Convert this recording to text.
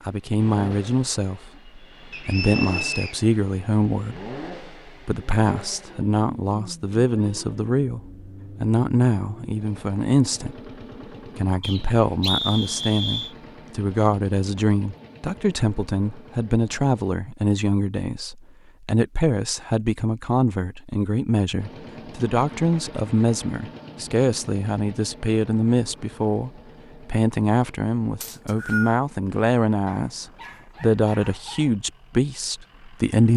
I became my original self and bent my steps eagerly homeward. But the past had not lost the vividness of the real, and not now, even for an instant, can I compel my understanding to regard it as a dream. Dr. Templeton had been a traveler in his younger days, and at Paris had become a convert in great measure to the doctrines of Mesmer. Scarcely had he disappeared in the mist before, panting after him with open mouth and glaring eyes, there darted a huge beast, the Indian